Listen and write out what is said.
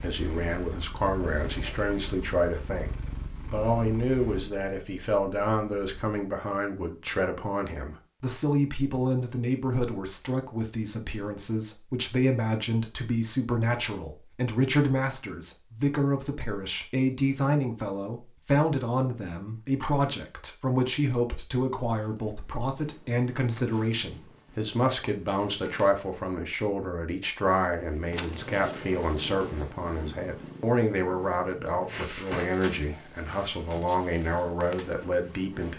As he ran with his comrades, he strenuously tried to think, but all he knew was that if he fell down, those coming behind would tread upon him. The silly people in the neighborhood were struck with these appearances, which they imagined to be supernatural, and Richard Masters, vicar of the parish, a designing fellow, founded on them a project from which he hoped to acquire both profit and consideration. His musket bounced a trifle from his shoulder at each stride and made his cap feel uncertain upon his head. In the morning they were routed out with early energy and hustled along a narrow road that led deep into